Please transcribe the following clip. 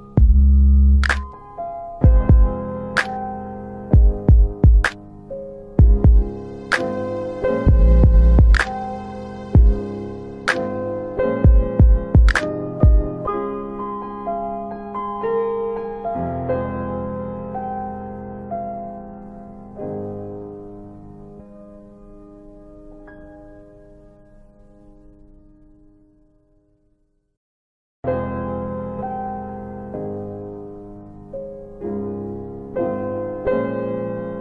(no speech)